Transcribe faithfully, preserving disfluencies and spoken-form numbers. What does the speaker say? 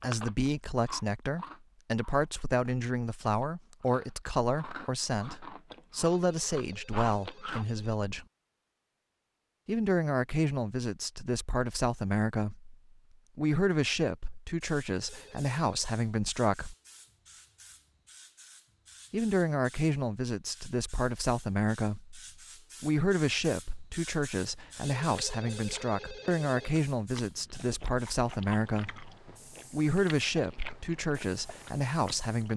As the bee collects nectar and departs without injuring the flower, or its color or scent, so let a sage dwell in his village. Even during our occasional visits to this part of South America, we heard of a ship, two churches, and a house having been struck. Even during our occasional visits to this part of South America, we heard of a ship, two churches, and a house having been struck. During our occasional visits to this part of South America, we heard of a ship, two churches, and a house having been